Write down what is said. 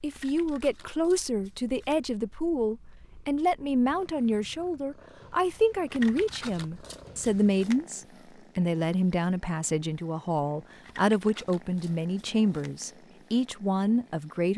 If you will get closer to the edge of the pool and let me mount on your shoulder, I think I can reach him," said the maidens, and they led him down a passage into a hall, out of which opened many chambers, each one of greater